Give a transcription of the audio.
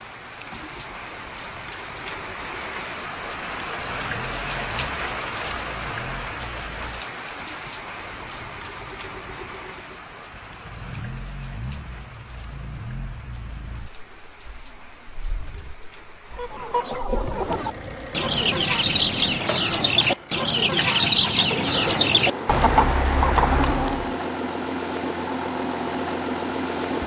(no speech)